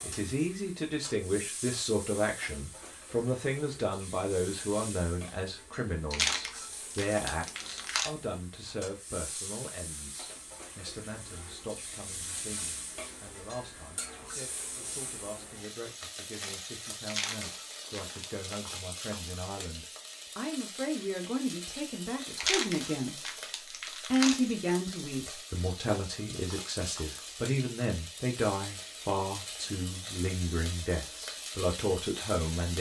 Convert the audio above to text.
It is easy to distinguish this sort of action from the things done by those who are known as criminals. Their acts are done to serve personal ends. Mr. Manton stopped coming to see me, and the last time I thought of asking the director to give me a £50 note so I could go home to my friends in Ireland. I am afraid we are going to be taken back to prison again. And he began to weep. The mortality is excessive, but even then they die far too lingering deaths, but are taught at home and